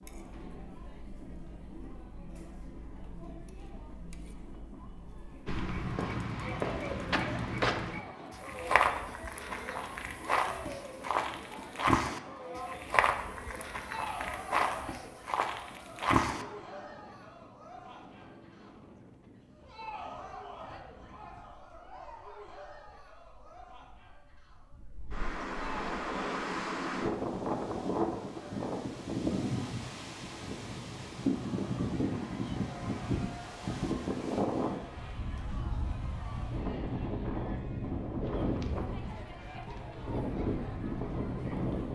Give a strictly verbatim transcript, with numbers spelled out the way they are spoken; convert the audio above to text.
(no speech)